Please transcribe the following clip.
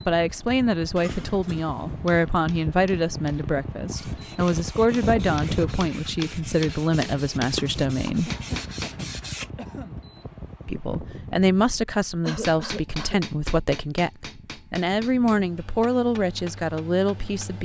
But I explained that his wife had told me all, whereupon he invited us men to breakfast, and was escorted by Don to a point which he considered the limit of his master's domain. People, and they must accustom themselves to be content with what they can get. And every morning the poor little wretches got a little piece of